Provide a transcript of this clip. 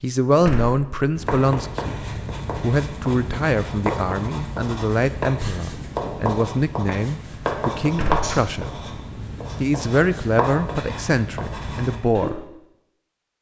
He's a well-known Prince Bolkonsky, who had to retire from the army under the late Emperor, and was nicknamed the King of Prussia. He is very clever but eccentric, and a bore.